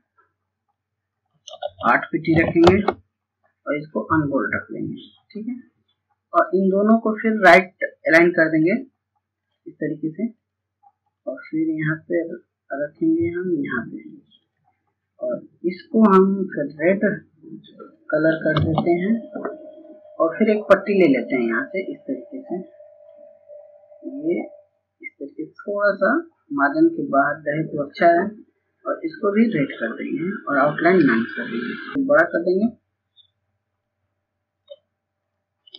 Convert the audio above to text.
8 पेटी रखेंगे और इसको अनबोल्ड रख लेंगे, ठीक है। और इन दोनों को फिर राइट अलाइन कर देंगे इस तरीके से, और फिर यहाँ पे रखेंगे हम यहाँ पे, और इसको हम फिर रेड कलर कर देते हैं और फिर एक पट्टी ले लेते हैं यहाँ से इस तरीके से, ये इस तरीके से थोड़ा सा मार्जिन के बाहर रहे तो अच्छा है, और इसको भी रेड कर देंगे और आउटलाइन नन कर देंगे, बड़ा कर देंगे।